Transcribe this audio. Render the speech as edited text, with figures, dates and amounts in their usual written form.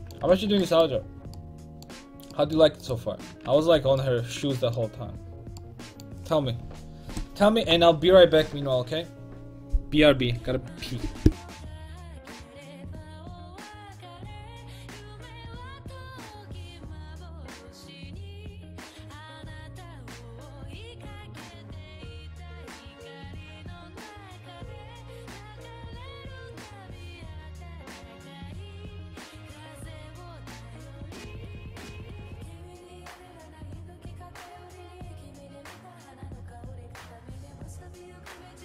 How much are you doing this algebra? How do you like it so far? I was like on her shoes the whole time. Tell me. Tell me and I'll be right back meanwhile, okay? BRB, gotta pee.